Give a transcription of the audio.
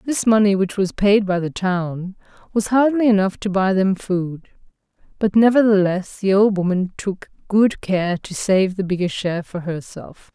This money, which was paid by the town, was hardly enough to buy them food. But nevertheless, the old woman took good care to save the bigger share for herself.